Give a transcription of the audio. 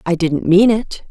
I didn't mean it.